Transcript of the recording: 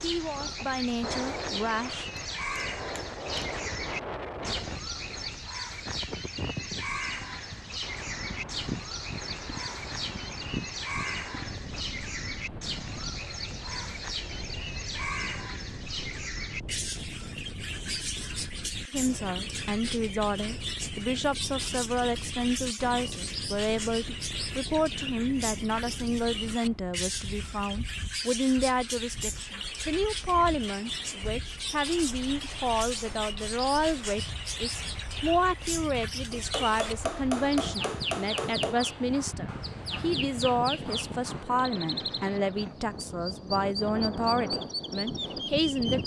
He was by nature rash. Himself and to his order, the bishops of several extensive dioceses were able to report to him that not a single dissenter was to be found within their jurisdiction. The new parliament, which, having been called without the royal writ, is more accurately described as a convention, met at Westminster. He dissolved his first parliament and levied taxes by his own authority, and hastened the